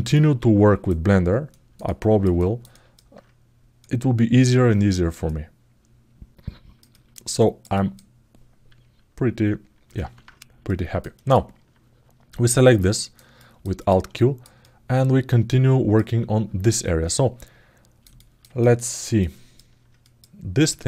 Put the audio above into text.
continue to work with Blender, I probably will, it will be easier and easier for me. So I'm pretty happy. Now, we select this with Alt-Q and we continue working on this area. So let's see. This